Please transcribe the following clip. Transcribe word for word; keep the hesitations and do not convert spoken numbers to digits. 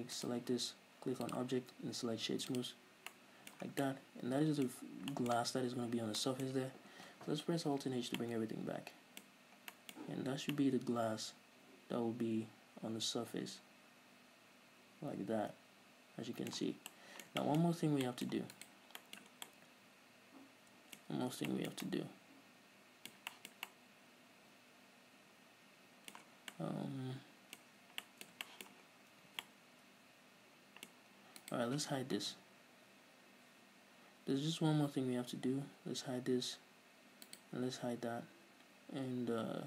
select this, click on object and select shade smooth like that, and that is the glass that is going to be on the surface there. Let's press Alt and H to bring everything back, and that should be the glass that will be on the surface like that, as you can see. Now one more thing we have to do one more thing we have to do um, alright, let's hide this. There's just one more thing we have to do. Let's hide this and let's hide that, and uh,